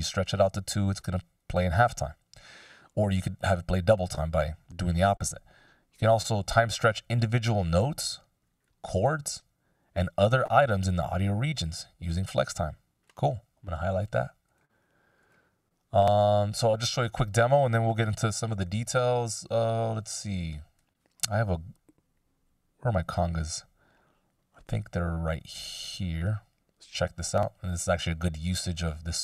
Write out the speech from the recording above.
You stretch it out to 2, it's going to play in halftime. Or you could have it play double time by doing the opposite. You can also time stretch individual notes, chords, and other items in the audio regions using FlexTime. Cool. I'm going to highlight that. So I'll just show you a quick demo and then we'll get into some of the details. Let's see. I have where are my congas? I think they're right here. Let's check this out. And this is actually a good usage of this